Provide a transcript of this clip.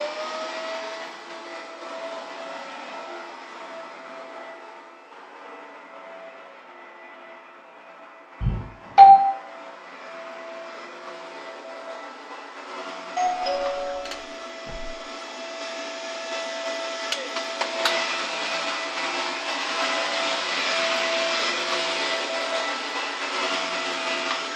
(no speech)